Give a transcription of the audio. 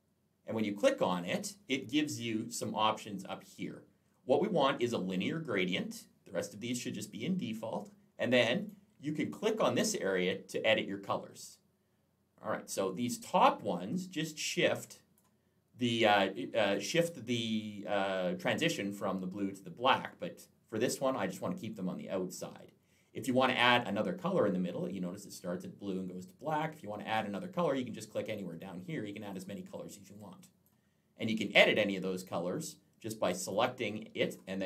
And when you click on it, it gives you some options up here. What we want is a linear gradient. The rest of these should just be in default. And then you can click on this area to edit your colors. All right, so these top ones just shift the transition from the blue to the black, but for this one, I just want to keep them on the outside. If you want to add another color in the middle, you notice it starts at blue and goes to black. If you want to add another color, you can just click anywhere down here. You can add as many colors as you want. And you can edit any of those colors just by selecting it and then